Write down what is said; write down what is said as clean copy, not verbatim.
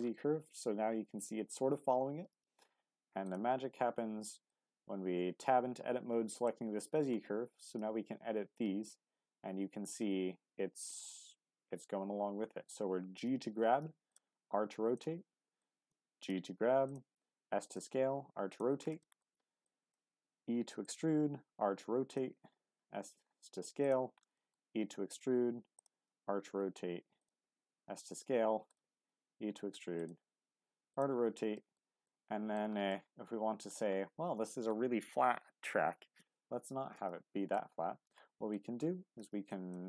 curve, so now you can see it's sort of following it. And the magic happens when we tab into edit mode selecting this Bezier curve, so now we can edit these, and you can see it's going along with it. So we're G to grab, R to rotate, G to grab, S to scale, R to rotate, E to extrude, R to rotate, S to scale, E to extrude, R to rotate, S to scale, E to extrude, R to rotate, and then if we want to say, well, this is a really flat track, let's not have it be that flat. What we can do is we can